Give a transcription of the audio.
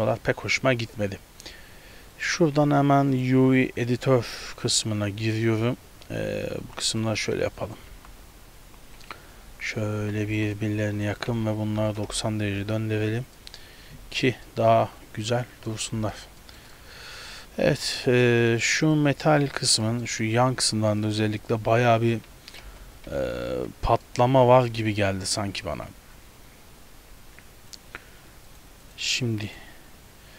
pek hoşuma gitmedi. Şuradan hemen UI editör kısmına giriyorum. Bu kısımları şöyle yapalım. Şöyle birbirlerine yakın ve bunları 90 derece döndürelim ki daha güzel dursunlar. Evet, şu metal kısmın, şu yan kısımlarında özellikle bayağı bir patlama var gibi geldi sanki bana. Şimdi